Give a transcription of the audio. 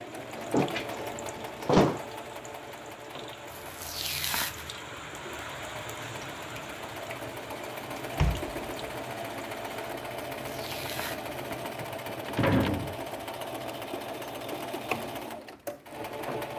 (no speech)